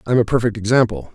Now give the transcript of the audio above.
I'm a perfect example.